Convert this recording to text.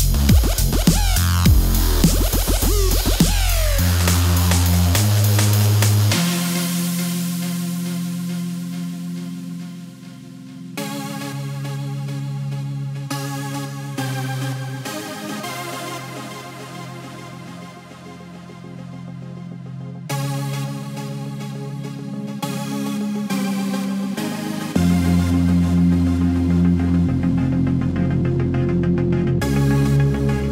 (no speech)